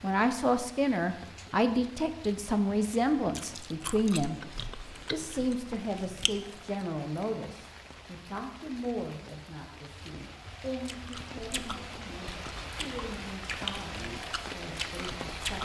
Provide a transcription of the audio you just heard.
When I saw Skinner, I detected some resemblance between them. This seems to have escaped general notice, but Dr. Moore does not receive.